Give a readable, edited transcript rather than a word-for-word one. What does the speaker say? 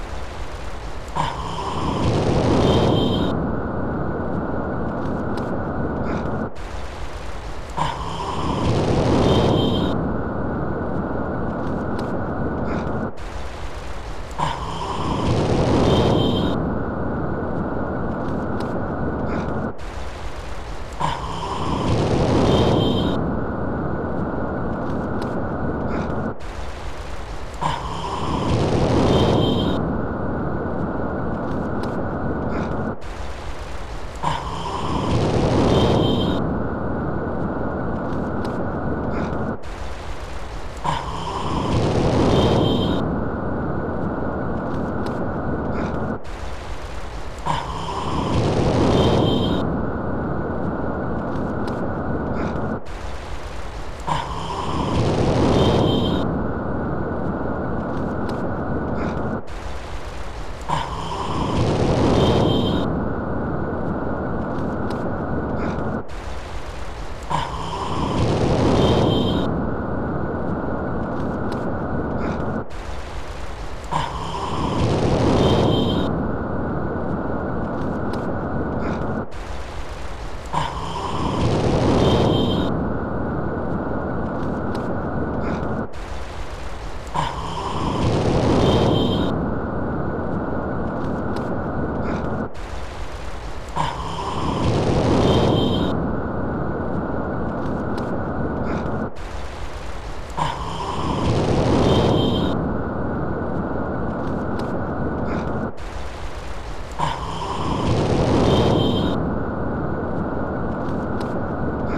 (no speech)